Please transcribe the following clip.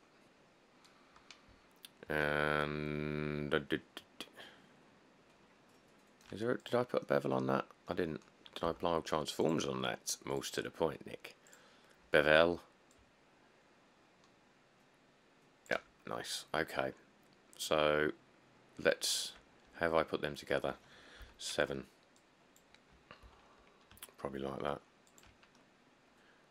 And did I put a bevel on that? I didn't. Did I apply transforms on that? Most to the point, Nick. Bevel. Yeah, nice. Okay. So let's have I put them together. 7. Probably like that.